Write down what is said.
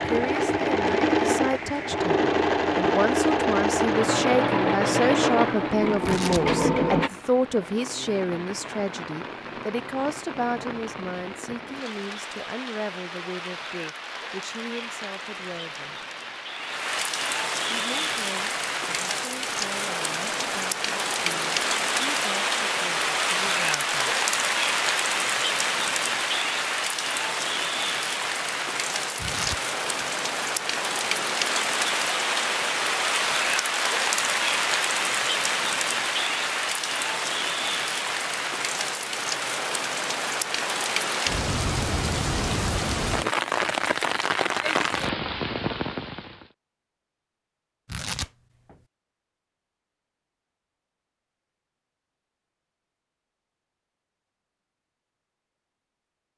Curiously enough, the sight touched him, and once or twice he was shaken by so sharp a pang of remorse at the thought of his share in this tragedy that he cast about in his mind seeking a means to unravel the web of death which he himself had woven. Evening came, and he soon came and marched down to the stream, a few bags of water to his mountain.